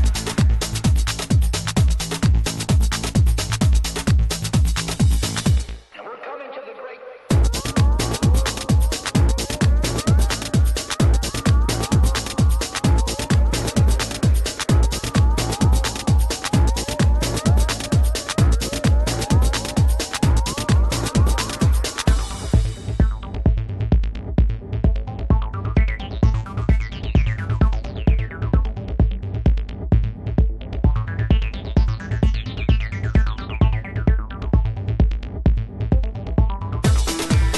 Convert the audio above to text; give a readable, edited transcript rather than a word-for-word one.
(no speech)